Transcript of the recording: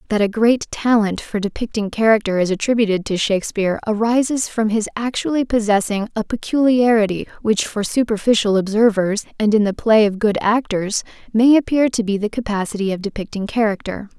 that a great talent for depicting character is attributed to Shakespeare arises from his actually possessing a peculiarity which for superficial observers, and in the play of good actors, may appear to be the capacity of depicting character.